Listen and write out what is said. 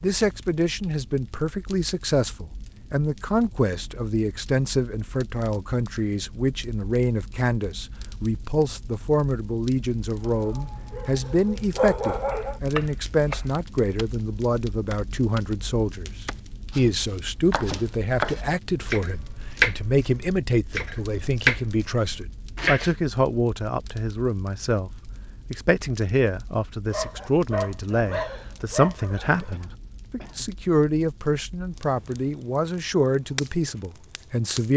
This expedition has been perfectly successful, and the conquest of the extensive and fertile countries which in the reign of Candace repulsed the formidable legions of Rome has been effected at an expense not greater than the blood of about 200 soldiers. He is so stupid that they have to act it for him, and to make him imitate them till they think he can be trusted. I took his hot water up to his room myself, expecting to hear, after this extraordinary delay, that something had happened. The security of person and property was assured to the peaceable, and severe